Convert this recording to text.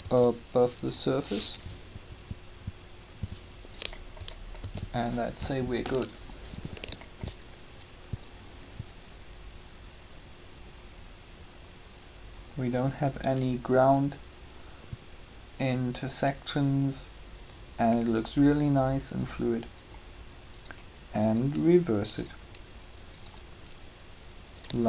above the surface, and I'd say we're good. We don't have any ground intersections, and it looks really nice and fluid. And reverse it.